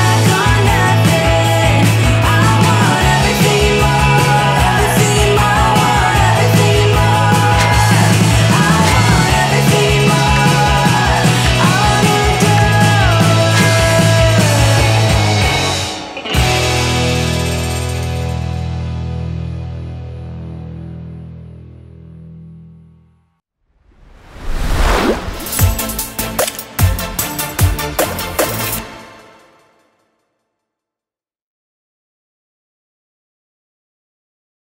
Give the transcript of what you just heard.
(no speech)